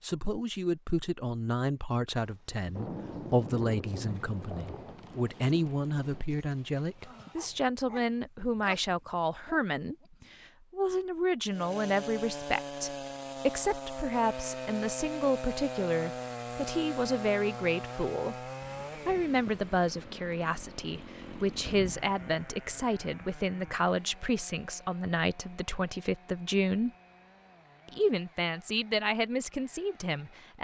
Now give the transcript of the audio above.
Suppose you had put it on 9 parts out of 10 of the ladies in company. Would any one have appeared angelic? This gentleman, whom I shall call Herman, was an original in every respect, except perhaps in the single particular that he was a very great fool. I remember the buzz of curiosity which his advent excited within the college precincts on the night of the 25th of June. Even fancied that I had misconceived him,